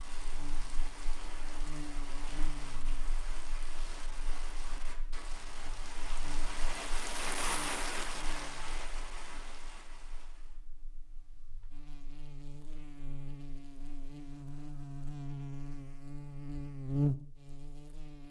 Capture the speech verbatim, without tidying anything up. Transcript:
(no speech)